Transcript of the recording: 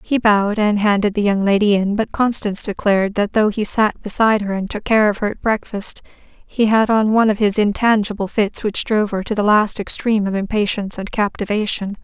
He bowed and handed the young lady in, but Constance declared that though he sat beside her and took care of her at breakfast, he had on one of his intangible fits which drove her to the last extreme of impatience and captivation.